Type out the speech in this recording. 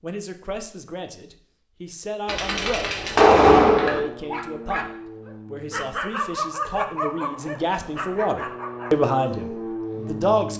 When his request was granted, he set out on his way. On the way, he came to a pond, where he saw 3 fishes caught in the reeds and gasping for water. Behind him, the dogs